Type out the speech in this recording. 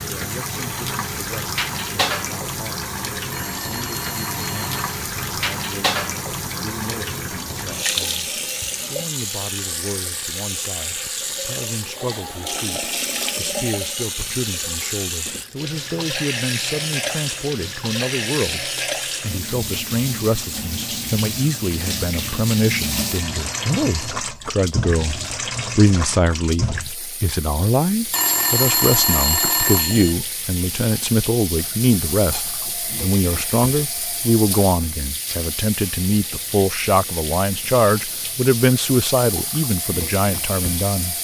Throwing the body of the warrior to one side, Tarzan struggled to his feet, the spear still protruding from his shoulder. It was as though he had been suddenly transported to another world, and he felt a strange restlessness that might easily have been a premonition of danger. "Oh!" cried the girl, breathing a sigh of relief. "Is it our lives? Let us rest now, because you and Lieutenant Smith-Oldwick need the rest, and when you are stronger, we will go on again." To have attempted to meet the full shock of a lion's charge would have been suicidal even for the giant Tarmangani.